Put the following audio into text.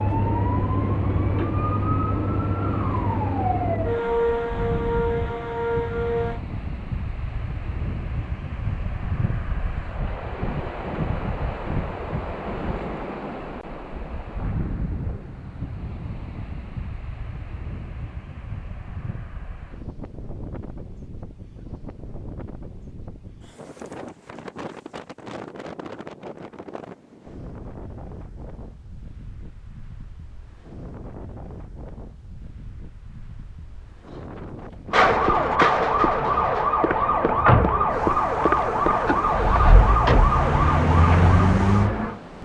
(no speech)